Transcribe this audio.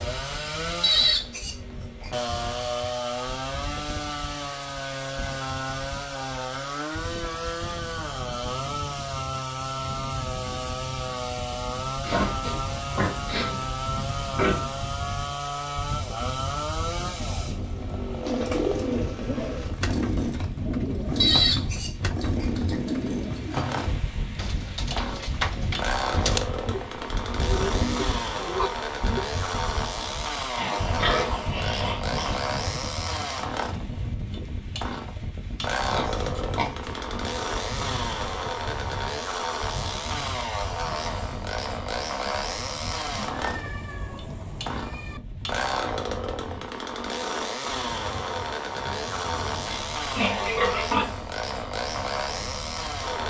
(no speech)